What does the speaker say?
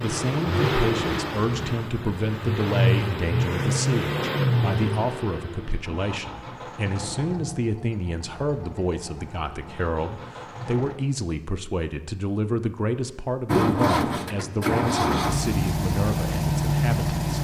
The same impatience urged him to prevent the delay and danger of the siege by the offer of a capitulation, and as soon as the Athenians heard the voice of the Gothic herald, they were easily persuaded to deliver the greatest part of their wealth as the ransom of the city of Minerva and its inhabitants.